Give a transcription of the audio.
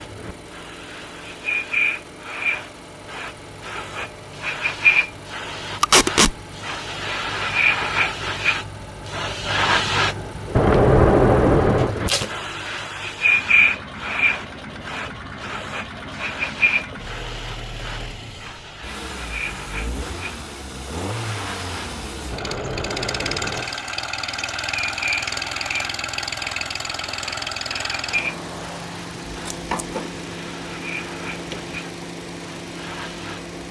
(no speech)